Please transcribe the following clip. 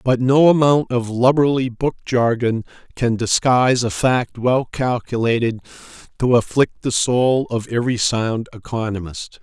But no amount of lubberly book jargon can disguise a fact well calculated to afflict the soul of every sound economist.